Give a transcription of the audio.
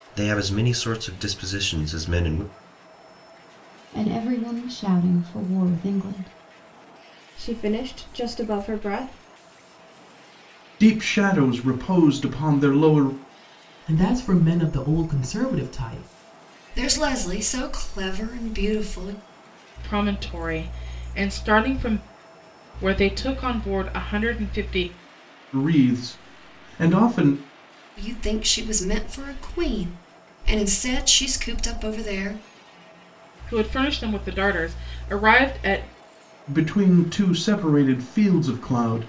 They have as many sorts of dispositions as men and women. And everyone was shouting for war with England. She finished just above her breath. Deep shadows reposed upon their lower... And that's for men of the old conservative type. There's Leslie, so clever and beautiful. Promontory, and starting from where they took on board 150 wreaths, and often... You'd think she was meant for a queen, and instead she's cooped up over there. Who had furnished them with the darters, arrived at... between two separated fields of cloud.